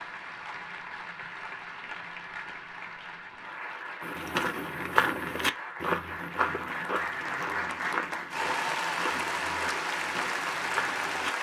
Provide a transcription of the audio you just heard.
(no speech)